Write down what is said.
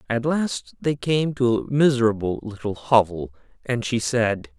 At last they came to a miserable little hovel, and she said,